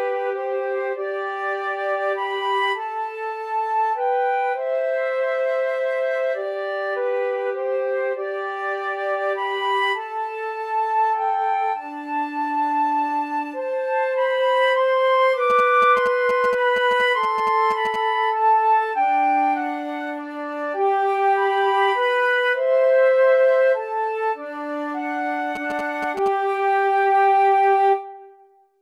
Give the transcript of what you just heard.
(no speech)